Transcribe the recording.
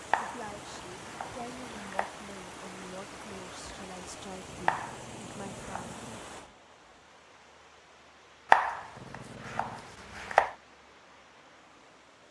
Good life, Sheikh. Tell me in what place shall I start with my heart?